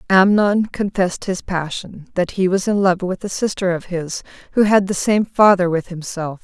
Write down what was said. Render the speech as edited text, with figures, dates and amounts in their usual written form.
Amnon confessed his passion, that he was in love with a sister of his, who had the same father with himself.